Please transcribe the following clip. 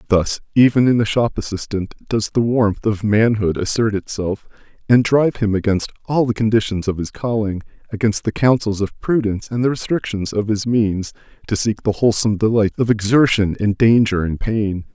Thus, even in the shop assistant does the warmth of manhood assert itself, and drive him against all the conditions of his calling, against the counsels of prudence and the restrictions of his means, to seek the wholesome delight of exertion in danger and pain.